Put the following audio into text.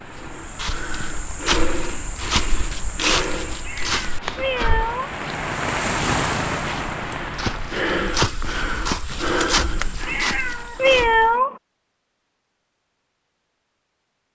Meow.